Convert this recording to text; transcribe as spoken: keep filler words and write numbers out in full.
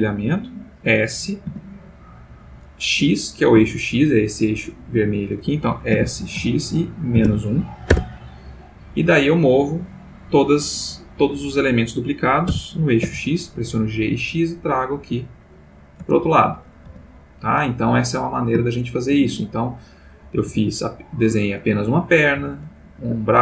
S, X, que é o eixo X, é esse eixo vermelho aqui, então S, X e menos um. E daí eu movo todas, todos os elementos duplicados no eixo X, pressiono G e X e trago aqui para o outro lado. Tá? Então essa é uma maneira da gente fazer isso. Então eu fiz, desenhei apenas uma perna, um braço,